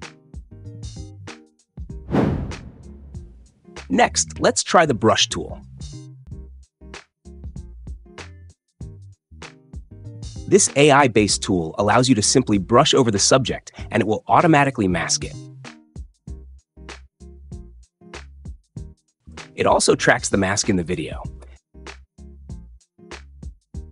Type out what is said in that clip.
Next, let's try the brush tool. This AI-based tool allows you to simply brush over the subject, and it will automatically mask it. It also tracks the mask in the video.